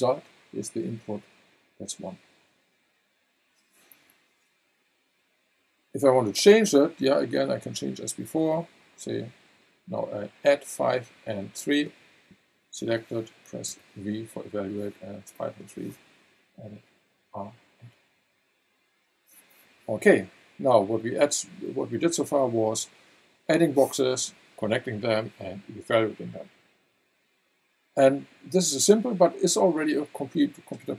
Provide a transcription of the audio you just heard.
dot is the input, that's 1. If I want to change that, yeah, again, I can change as before. Say, now I add 5 and 3, selected, press V for evaluate, and 5 and 3, and R. Okay, now what we did so far was adding boxes, connecting them, and evaluating them. And this is simple, but it's already a computer